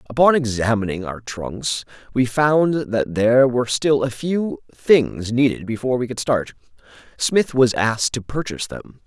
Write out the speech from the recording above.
Upon examining our trunks, we found that there were still a few things needed before we could start. Smith was asked to purchase them.